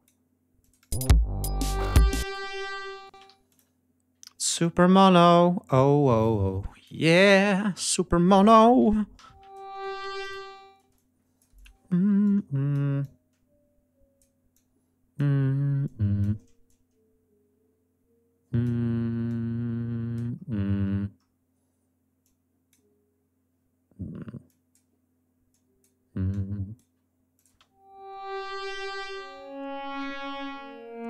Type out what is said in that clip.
Super mono. Oh, yeah. Super mono.